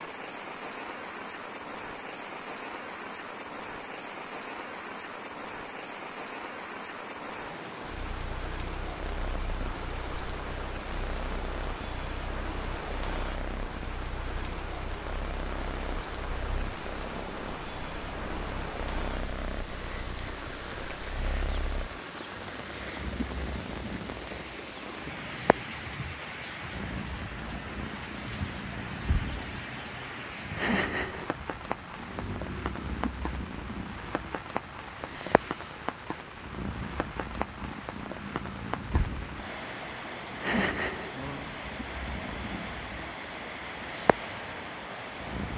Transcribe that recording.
(no speech)